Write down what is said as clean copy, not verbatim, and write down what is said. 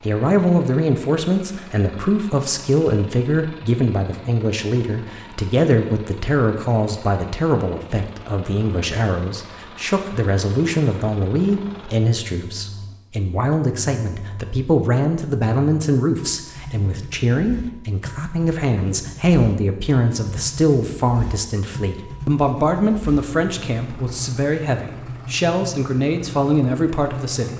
The arrival of the reinforcements and the proof of skill and vigor given by the English leader, together with the terror caused by the terrible effect of the English arrows, shook the resolution of Don Louis and his troops. In wild excitement, the people ran to the battlements and roofs, and with cheering and clapping of hands hailed the appearance of the still far distant fleet. The bombardment from the French camp was very heavy, shells and grenades falling in every part of the city.